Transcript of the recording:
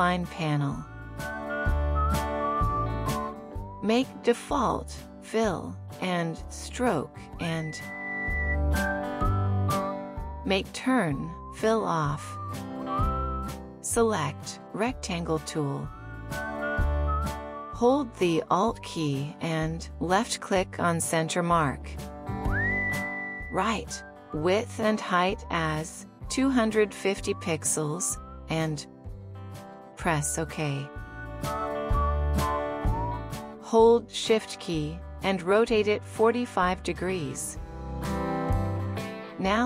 Line panel. Make default, fill, and stroke, and make turn, fill off. Select Rectangle tool. Hold the Alt key and left-click on center mark. Write width and height as 250 pixels and press OK. Hold Shift key and rotate it 45 degrees. Now